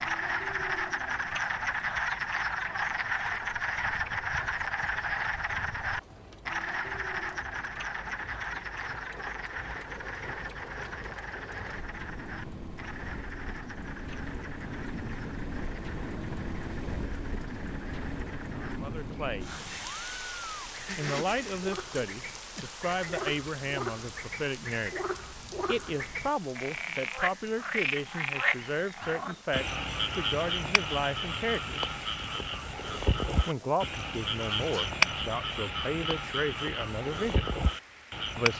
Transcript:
Mother Clay. In the light of this study, describe the Abraham of the prophetic narrative. It is probable that popular tradition has preserved certain facts regarding his life and character. When Glaucus is no more, thou shalt pay the treasury another visit. Blessed